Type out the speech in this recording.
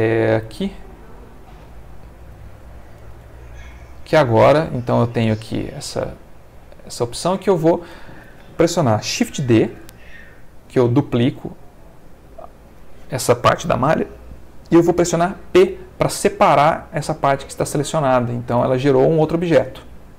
aqui. Que agora, então eu tenho aqui essa opção que eu vou pressionar Shift D, que eu duplico essa parte da malha, e eu vou pressionar P para separar essa parte que está selecionada. Então ela gerou um outro objeto.